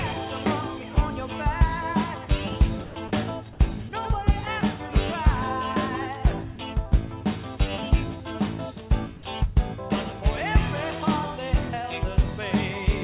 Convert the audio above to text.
(no speech)